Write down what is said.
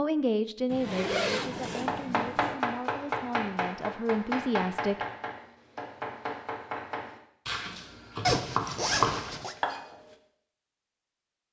engaged in a labor which is the aim to nurture the marvelous monument of her enthusiastic